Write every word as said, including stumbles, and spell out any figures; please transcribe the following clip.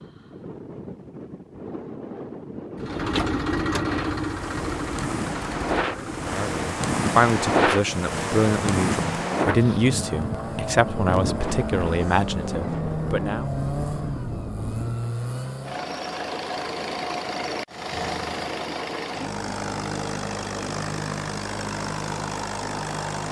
Finally took a position that was brilliantly neutral. I didn't used to, except when I was particularly imaginative. But now...